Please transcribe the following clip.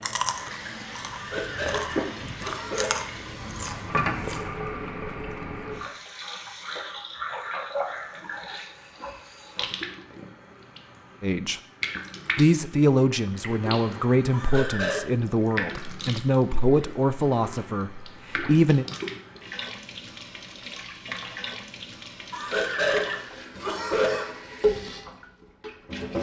Age. These theologians were now of great importance in the world, and no poet or philosopher, even